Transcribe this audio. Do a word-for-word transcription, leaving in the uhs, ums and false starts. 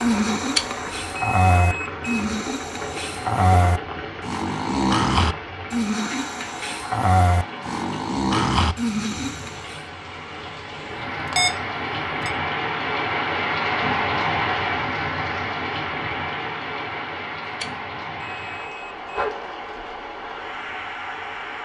(no speech)